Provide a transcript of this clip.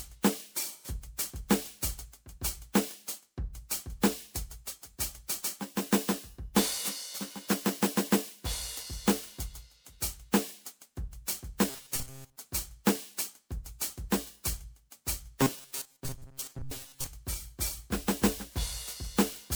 (no speech)